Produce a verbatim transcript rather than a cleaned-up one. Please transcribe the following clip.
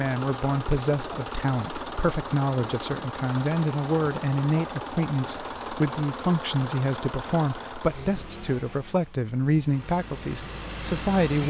man were born possessed of talent, perfect knowledge of certain kinds, and, in a word, an innate acquaintance with the functions he has to perform, but destitute of reflective and reasoning faculties, society